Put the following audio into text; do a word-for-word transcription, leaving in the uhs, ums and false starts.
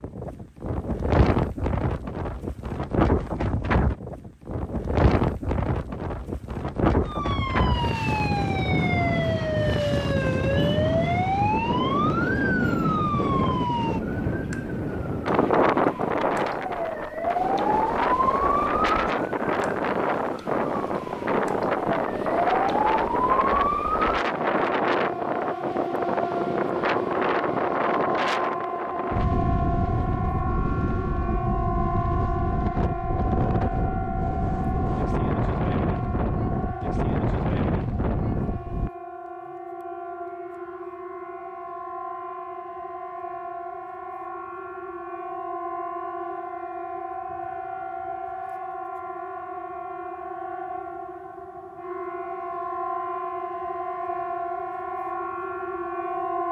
(no speech)